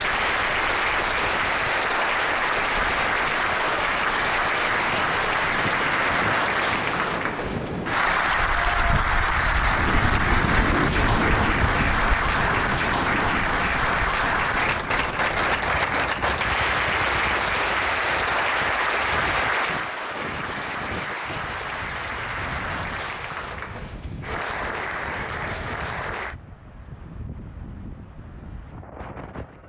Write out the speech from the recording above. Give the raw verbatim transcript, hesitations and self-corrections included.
(no speech)